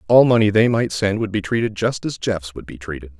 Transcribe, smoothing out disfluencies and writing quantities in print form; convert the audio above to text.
All money they might send would be treated just as Jeff's would be treated.